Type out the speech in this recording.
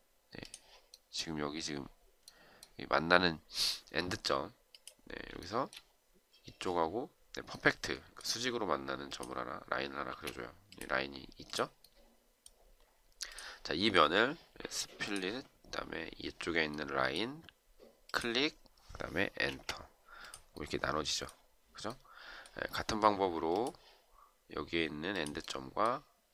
네, 지금 여기 지금 만나는 엔드점, 네, 여기서 이쪽하고 네, 퍼펙트 그러니까 수직으로 만나는 점을 하나, 라인을 하나 그려줘요. 이 라인이 있죠. 자, 이 면을 스플릿, 그 다음에 이쪽에 있는 라인 클릭, 그 다음에 엔터, 이렇게 나눠지죠. 그죠? 네, 같은 방법으로 여기에 있는 엔드점과